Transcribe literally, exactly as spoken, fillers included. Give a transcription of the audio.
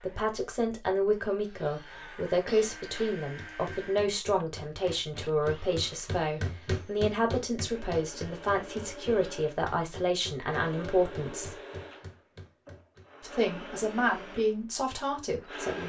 The Patuxent and the Wicomico, with their coasts between them, offered no strong temptation to a rapacious foe, and the inhabitants reposed in the fancied security of their isolation and unimportance. "Thing as a man being soft-hearted," said